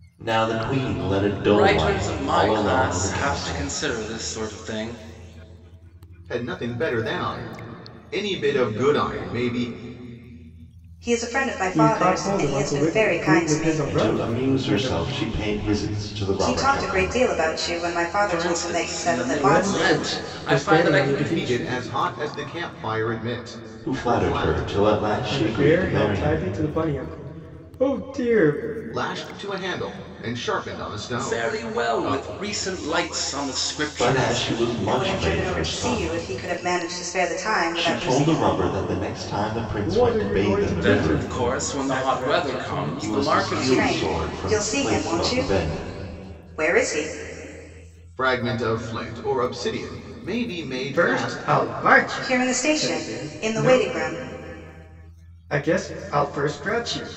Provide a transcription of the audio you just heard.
Now the Queen let a dull light writers of my class have to consider this sort of thing. Had nothing better than iron. Any bit of good iron, maybe. He is a friend of my father's, and he has been very kind to me. To amuse herself, she paid visits to the Robert. He talked a great deal about you when my father told him that you settled in Boston. I find that I can defeat it as hot as the campfire admits. Who flattered her till at last she agreed to marry him. To the bunny uncle. Oh dear. Lashed to a handle and sharpened on a stone. Very well, with recent lights on the scriptures. But as she was much afraid of her son, see you if he could have managed to spare the time. She told the robber that the next time the prince went to bathe in the river, of course, when the hot weather comes, the mark of the sword. You'll see him, won't you? Where is he? Fragment of flint or obsidian, may be made fast. I'll march. Here in the station, in the waiting room. I guess I'll first scratch you.